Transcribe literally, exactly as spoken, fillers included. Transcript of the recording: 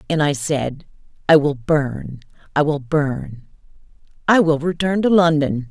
And I said, I will burn, I will burn. I will return to London.